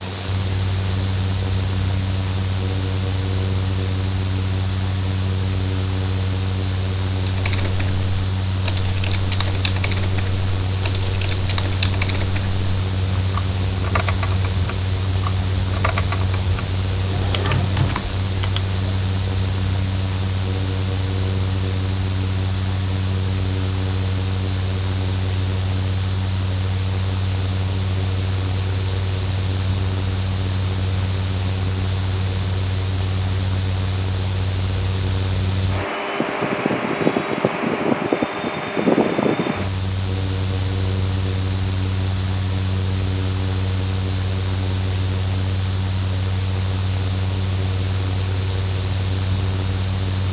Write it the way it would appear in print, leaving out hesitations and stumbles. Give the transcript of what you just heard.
(no speech)